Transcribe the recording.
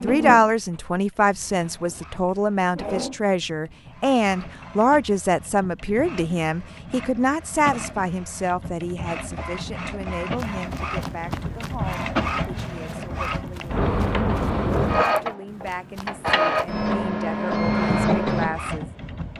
$3.25 was the total amount of his treasure, and, large as that sum appeared to him, he could not satisfy himself that he had sufficient to enable him to get back to the home which he had so wickedly left. He leaned back in his seat and beamed at her over his big glasses.